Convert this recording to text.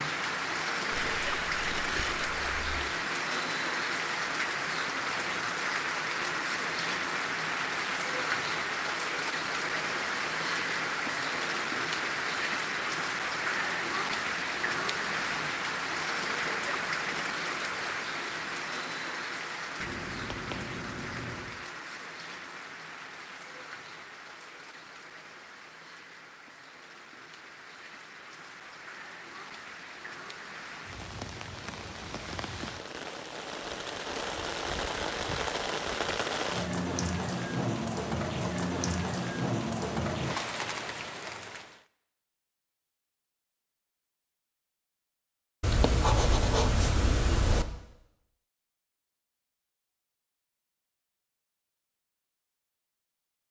(no speech)